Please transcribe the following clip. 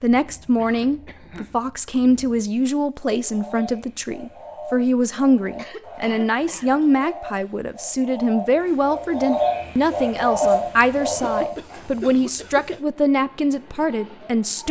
The next morning, the fox came to his usual place in front of the tree, for he was hungry, and a nice young magpie would have suited him very well for dinner. Nothing else on either side, but when he struck it with the napkins it parted, and